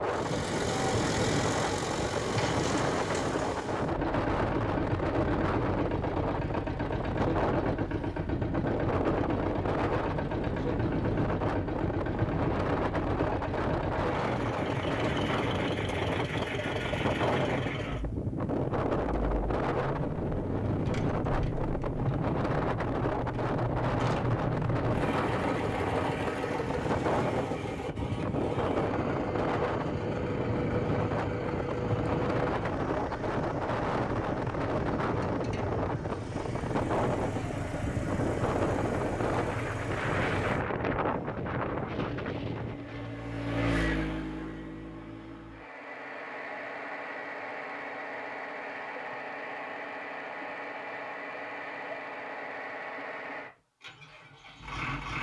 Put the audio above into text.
(no speech)